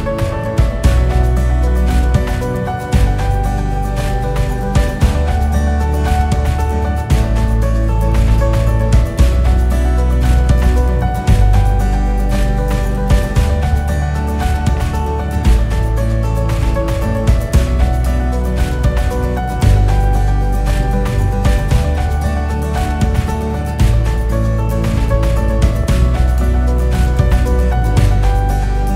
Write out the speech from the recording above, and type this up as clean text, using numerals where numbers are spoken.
(no speech)